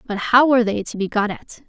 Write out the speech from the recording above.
but how are they to be got at?